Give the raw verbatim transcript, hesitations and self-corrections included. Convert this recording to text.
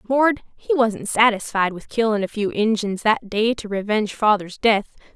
Mord, he wasn't satisfied with killing a few Injuns that day to revenge father's death,